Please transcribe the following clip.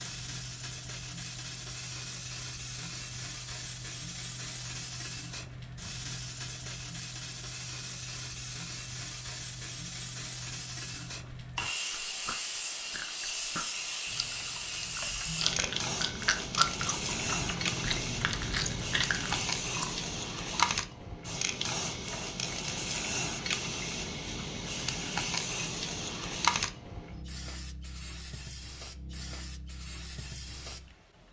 (no speech)